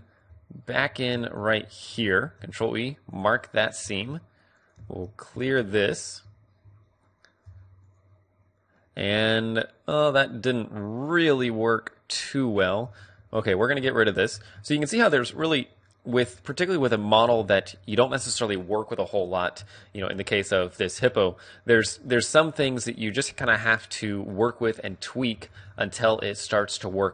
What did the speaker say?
back in right here, Control E, mark that seam. We'll clear this. And, oh, that didn't really work too well. Okay, we're going to get rid of this. So you can see how there's really, particularly with a model that you don't necessarily work with a whole lot, you know, in the case of this hippo, there's some things that you just kind of have to work with and tweak until it starts to work